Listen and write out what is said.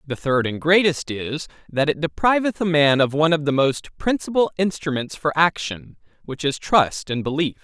The third and greatest is, that it depriveth a man of one of the most principal instruments for action, which is trust and belief.